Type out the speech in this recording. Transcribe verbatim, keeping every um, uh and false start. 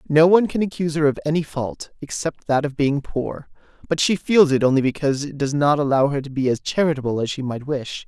No one can accuse her of any fault except that of being poor, but she feels it only because it does not allow her to be as charitable as she might wish.